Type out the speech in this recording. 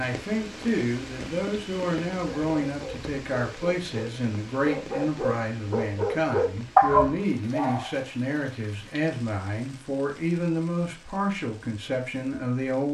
I think, too, that those who are now growing up to take our places in the great enterprise of mankind will need many such narratives as mine for even the most partial conception of the old